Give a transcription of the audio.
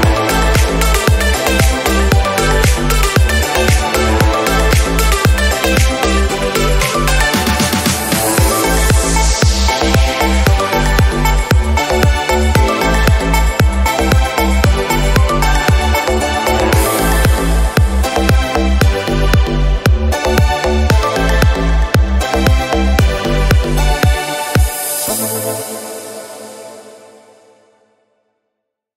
(no speech)